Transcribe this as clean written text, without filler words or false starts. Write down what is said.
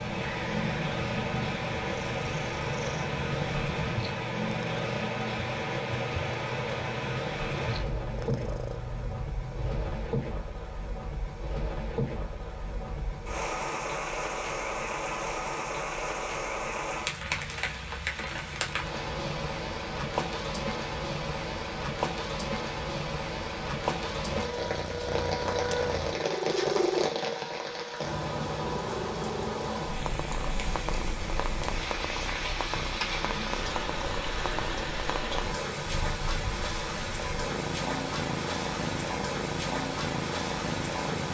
(no speech)